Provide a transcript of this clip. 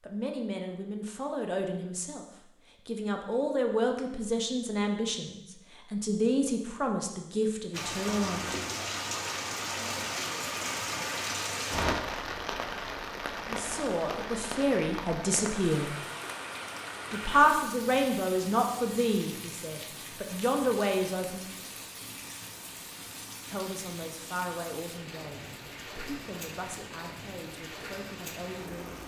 But many men and women followed Odin himself, giving up all their worldly possessions and ambitions, and to these he promised the gift of eternal life. He saw that the fairy had disappeared. "The path of the rainbow is not for thee," he said, "but yonder way is open." He told us on those faraway autumn days, people in the russet arcades with cloak of an elder wood,